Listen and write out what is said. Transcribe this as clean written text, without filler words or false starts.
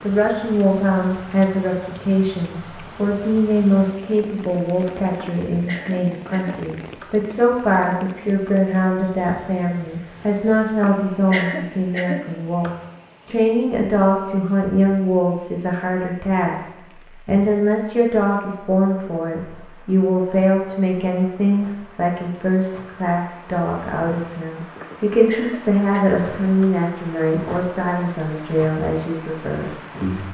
The Russian Wolfhound has a reputation for being a most capable wolf catcher in his native country, but so far the purebred hound of that family has not held his own with the American wolf. Training a dog to hunt young wolves is a harder task, and unless your dog is born for it, you will fail to make anything like a first-class dog out of him. You can teach the habit of turning after night or silence on the trail as you prefer.